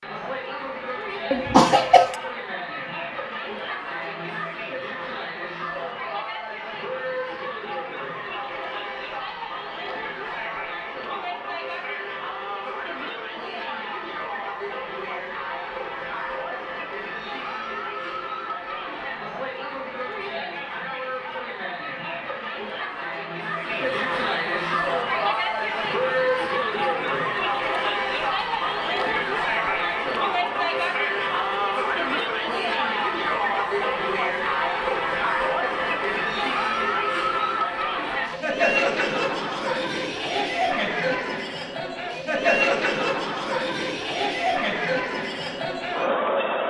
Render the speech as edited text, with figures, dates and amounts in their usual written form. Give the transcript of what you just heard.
(no speech)